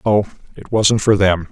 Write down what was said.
Oh, it wasn't for them.